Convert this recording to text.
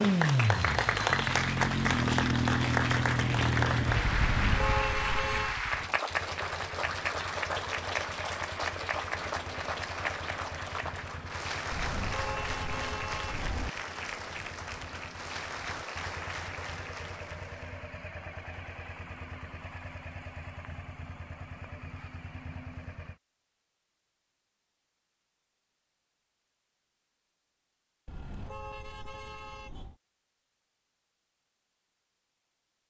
(no speech)